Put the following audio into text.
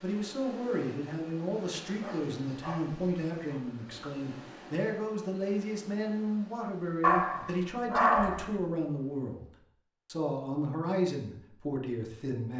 But he was so worried at having all the street boys in the town point after him and exclaim, "There goes the laziest man in Waterbury," that he tried taking a tour around the world. Saw on the horizon poor dear thin man